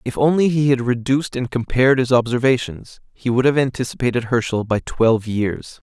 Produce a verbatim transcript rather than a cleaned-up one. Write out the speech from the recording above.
If only he had reduced and compared his observations, he would have anticipated Herschel by twelve years.